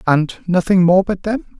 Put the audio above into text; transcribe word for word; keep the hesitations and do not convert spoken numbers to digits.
and nothing more but them.